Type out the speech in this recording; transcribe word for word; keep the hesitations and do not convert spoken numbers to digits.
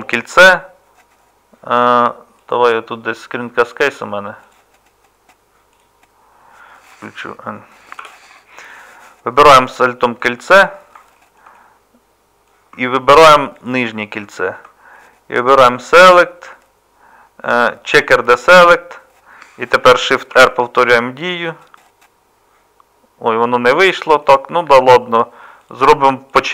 кільце. А, давай тут десь скрінкаст кейс у мене. Включу. Вибираємо з альтом кільце. І вибираємо нижнє кільце. І вибираємо Select. Checker Deselect. І тепер Shift-R повторюємо дію. Ой, воно не вийшло так. Ну да ладно. Зробимо по